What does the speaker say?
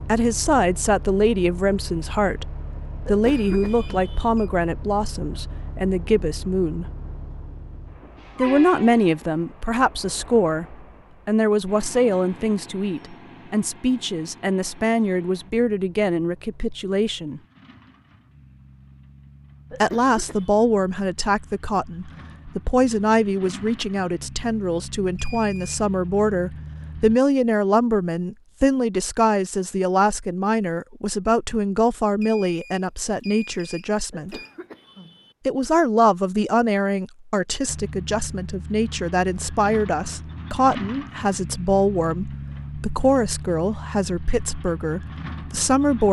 At his side sat the lady of Remsen's heart, the lady who looked like pomegranate blossoms and the gibbous moon. There were not many of them, perhaps a score, and there was wassail and things to eat, and speeches, and the Spaniard was bearded again in recapitulation. At last the bollworm had attacked the cotton. The poison ivy was reaching out its tendrils to entwine the summer border. The millionaire lumberman, thinly disguised as the Alaskan miner, was about to engulf our Millie and upset nature's adjustment. It was our love of the unerring, artistic adjustment of nature that inspired us. Cotton has its bollworm. The chorus girl has her Pittsburgher. The summer border